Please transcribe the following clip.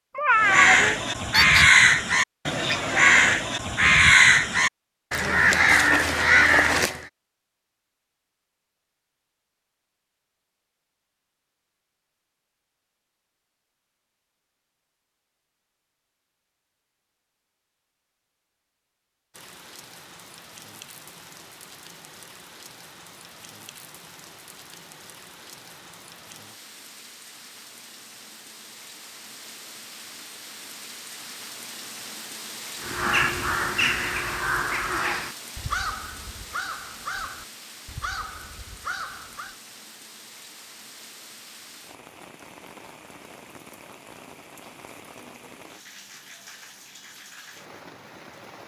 (no speech)